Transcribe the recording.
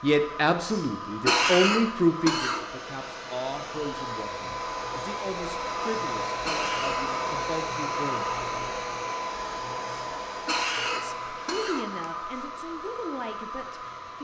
Yet, absolutely, the only prerequisite of the caps are frozen water is the almost frivolous counter-argument about the earth. It's easy enough and it's a little like, but